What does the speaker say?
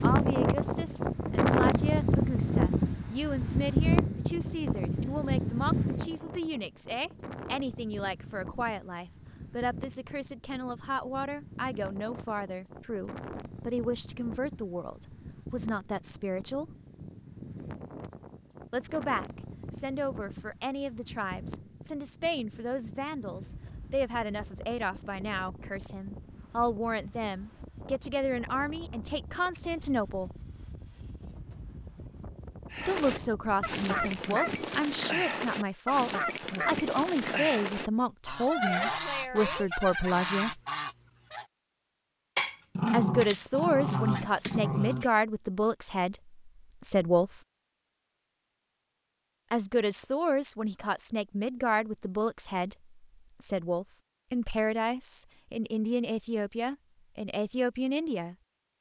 I'll be Augustus, and Flavia Augusta. You and Smid here, the two Caesars, and we'll make the monk the chief of the eunuchs, eh? Anything you like for a quiet life, but up this accursed kennel of hot water, I go no farther. True, but he wished to convert the world. Was not that spiritual? Let's go back. Send over for any of the tribes. Send to Spain for those Vandals. They have had enough of Adolf by now, curse him. I'll warrant them. Get together an army and take Constantinople. Don't look so cross at me, Prince Wolf. I'm sure it's not my fault. I could only say what the monk told me, whispered poor Pelagia. As good as Thor's when he caught Snake Midgard with the bullock's head, said Wolf. As good as Thor's when he caught Snake Midgard with the bullock's head, said Wolf. In paradise, in Indian Ethiopia, in Ethiopian India.